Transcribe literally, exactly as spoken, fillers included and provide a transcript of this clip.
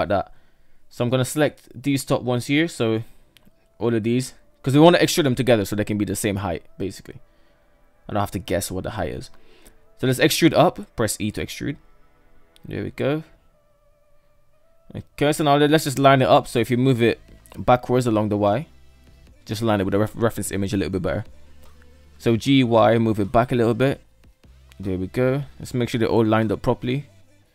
like that. So I'm going to select these top ones here. So all of these, because we want to extrude them together so they can be the same height, basically. I don't have to guess what the height is. So let's extrude up. Press E to extrude. There we go. Okay, so now let's just line it up. So if you move it backwards along the Y, just line it with a ref reference image a little bit better. So G, Y, move it back a little bit. There we go. Let's make sure they're all lined up properly.